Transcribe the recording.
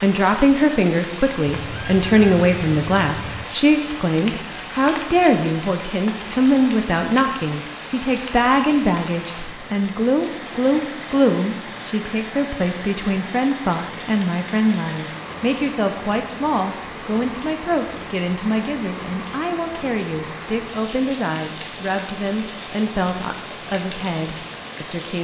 and dropping her fingers quickly and turning away from the glass, she exclaimed, "How dare you, Hortense, come in without knocking? She takes bag and baggage, and gloom, gloom, gloom, she takes her place between friend Fox and my friend Lion. Make yourself quite small, go into my throat, get into my gizzard, and I will carry you." Dick opened his eyes, rubbed them, and felt of his head. Mr. King